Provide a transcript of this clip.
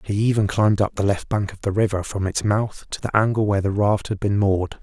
He even climbed up the left bank of the river from its mouth to the angle where the raft had been moored.